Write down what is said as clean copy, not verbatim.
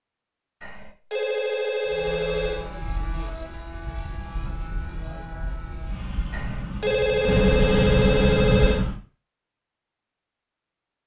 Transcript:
(no speech)